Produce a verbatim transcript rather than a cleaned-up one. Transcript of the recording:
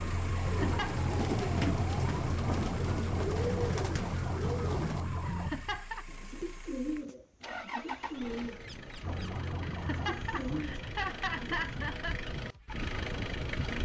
(no speech)